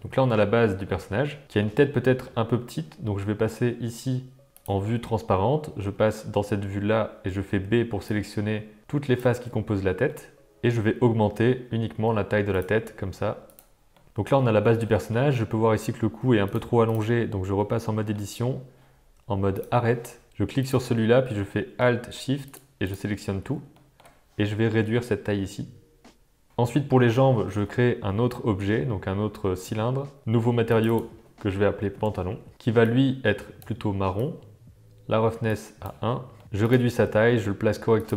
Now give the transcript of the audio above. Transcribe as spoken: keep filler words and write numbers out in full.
Donc là, on a la base du personnage qui a une tête peut-être un peu petite. Donc je vais passer ici en vue transparente. Je passe dans cette vue-là et je fais B pour sélectionner toutes les faces qui composent la tête. Et je vais augmenter uniquement la taille de la tête, comme ça. Donc là, on a la base du personnage. Je peux voir ici que le cou est un peu trop allongé. Donc je repasse en mode édition, en mode arrête. Je clique sur celui-là, puis je fais Alt Shift et je sélectionne tout. Et je vais réduire cette taille ici. Ensuite, pour les jambes, je crée un autre objet, donc un autre cylindre. Nouveau matériau que je vais appeler pantalon, qui va lui être plutôt marron. La roughness à un. Je réduis sa taille, je le place correctement